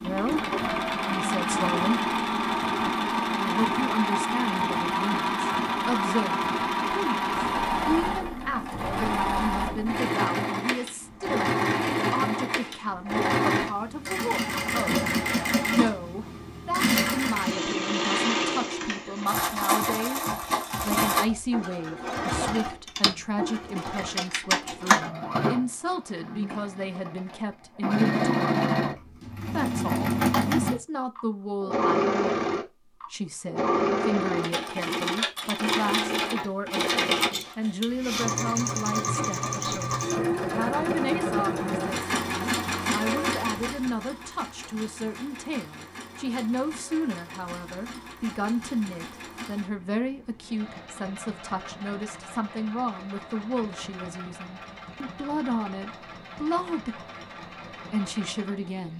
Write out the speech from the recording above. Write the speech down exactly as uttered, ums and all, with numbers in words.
Well, he said slowly, I hope you understand what it means. Observe, please, even after the man has been devoured, he is still the object of calumny on the part of the world. Oh, no, that, in my opinion, doesn't touch people much nowadays. Like an icy wave, a swift and tragic impression swept through. Insulted because they had been kept in liberty. That's all. This is not the wool I ordered, she said, fingering it carefully. But at last the door opened, and Julie Le Breton's light step approached. Had I been Aesop, I would have added another touch to a certain tale. She had no sooner, however, begun to knit than her very acute sense of touch noticed something wrong with the wool she was using. Blood on it. Blood! And she shivered again.